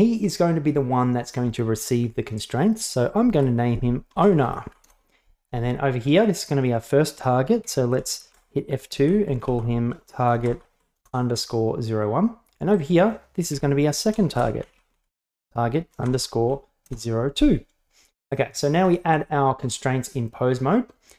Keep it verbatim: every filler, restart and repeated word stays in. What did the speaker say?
he is going to be the one that's going to receive the constraints. So I'm going to name him owner. And then over here, this is going to be our first target. So let's hit F two and call him target underscore zero one. And over here, this is going to be our second target, target underscore zero two. Okay, so now we add our constraints in pose mode.